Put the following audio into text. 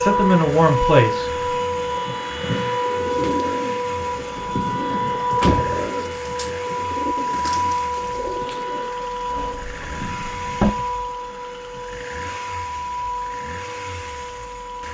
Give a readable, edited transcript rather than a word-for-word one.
Set them in a warm place.